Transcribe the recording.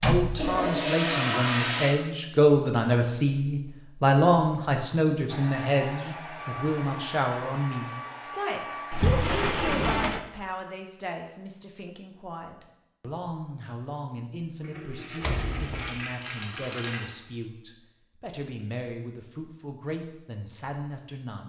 Old tarns waiting on the edge, gold that I never see, lie long, high snowdrifts in the hedge that will not shower on me. Say, who is Silverback's power these days? Mr. Fink inquired. How long an infinite pursuit, this and that endeavour and dispute. Better be merry with a fruitful grape than sadden after none.